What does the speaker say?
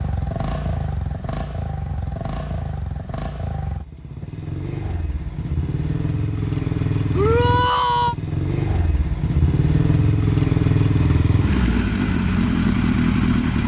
(no speech)